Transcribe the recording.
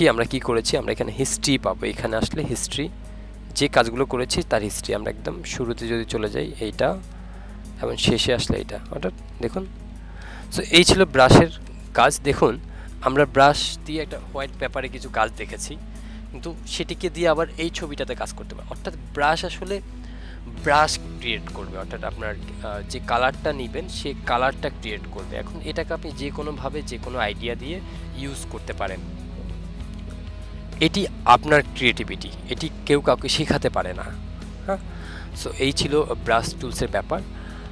আমরা কি করেছি আমরা এখানে হিস্ট্রি পাবো এখানে আসলে হিস্ট্রি যে কাজগুলো করেছি তার হিস্ট্রি আমরা একদম শুরুতে যদি চলে যাই এইটা এবং শেষে আসলে এটা অর্থাৎ দেখুন সো এই ছিল ব্রাশের কাজ দেখুন আমরা ব্রাশ দিয়ে একটা হোয়াইট পেপারে কিছু কাজ দেখেছি কিন্তু সেটিকে দিয়ে আবার এই ছবিটাতে কাজ করতে পারে অর্থাৎ ব্রাশ আসলে ব্রাশ ক্রিয়েট করবে অর্থাৎ আপনার যে কালারটা নেবেন সেই কালারটা ক্রিয়েট করবে এখন এটাকে আপনি যে কোনোভাবে যে কোনো আইডিয়া দিয়ে ইউজ করতে পারেন এটি আপনার ক্রিয়েটিভিটি এটি কেউ কাউকে শেখাতে পারে না হ্যাঁ সো এই ছিল ব্রাশ টুলসের ব্যাপার